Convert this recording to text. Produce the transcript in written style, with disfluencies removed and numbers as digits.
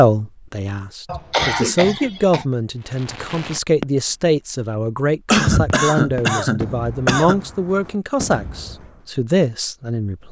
Well, they asked, does the Soviet government intend to confiscate the estates of our great Cossack landowners and divide them amongst the working Cossacks? To this, Lenin replied,